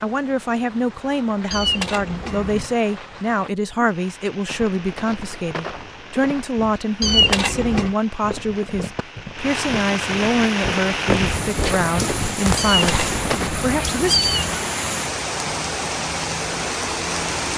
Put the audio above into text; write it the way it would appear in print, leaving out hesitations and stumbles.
I wonder if I have no claim on the house and garden, though they say, now it is Harvey's, it will surely be confiscated. Turning to Lawton, who had been sitting in one posture with his piercing eyes lowering at her through his thick brows, in silence, perhaps this